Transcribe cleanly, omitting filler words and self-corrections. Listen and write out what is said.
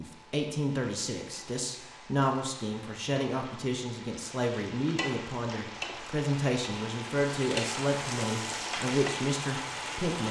1836. This novel scheme for shutting off petitions against slavery immediately upon their presentation was referred to as Select Committee, of which Mr. Pinckney